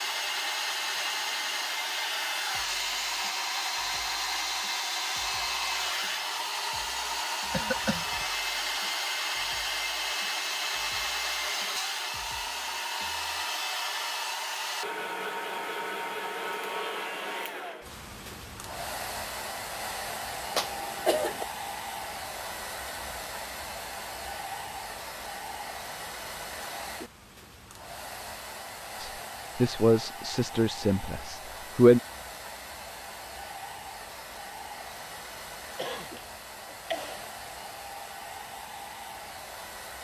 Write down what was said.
This was Sister Simplice, who had